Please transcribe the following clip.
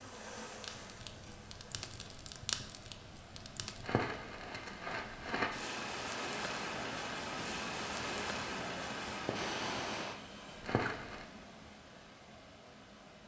(no speech)